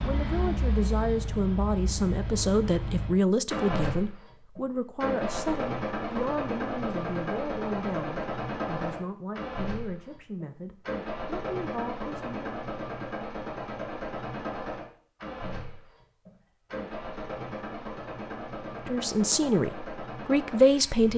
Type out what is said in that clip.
When the villager desires to embody some episode that, if realistically given, would require a setting beyond the means of the available endowment, and does not like the mere Egyptian method, let him involve his own. Actors and scenery. Greek vase painting